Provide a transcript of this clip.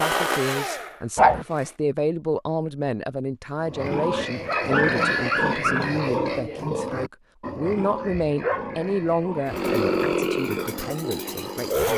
battlefields and sacrificed the available armed men of an entire generation in order to encompass a union with their kinsfolk, will not remain any longer in an attitude of dependence on great power.